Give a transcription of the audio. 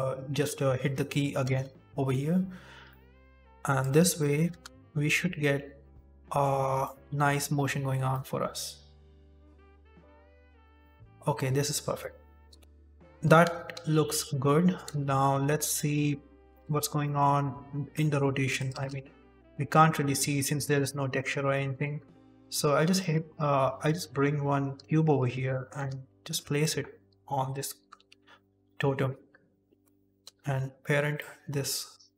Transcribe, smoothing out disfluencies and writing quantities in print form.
just hit the key again over here, and this way we should get a nice motion going on for us. Okay, this is perfect. That looks good. Now let's see what's going on in the rotation. I mean, we can't really see since there is no texture or anything. So I just bring one cube over here and just place it on this totem and parent this